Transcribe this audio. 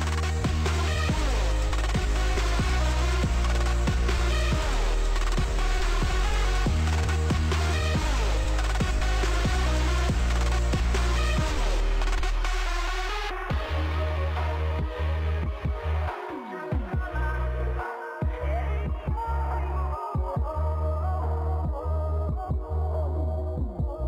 (no speech)